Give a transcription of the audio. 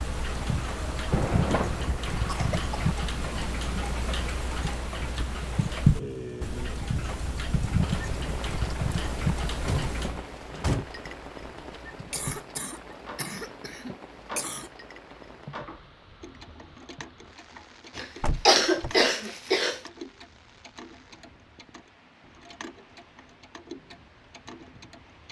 (no speech)